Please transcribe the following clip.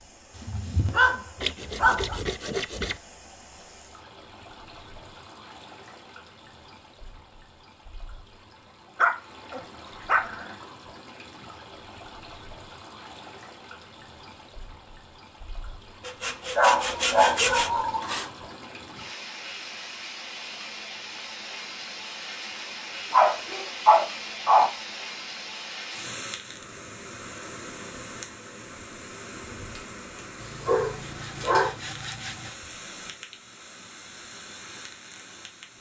(no speech)